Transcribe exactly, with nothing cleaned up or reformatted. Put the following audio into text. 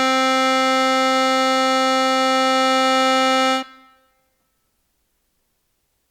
(no speech)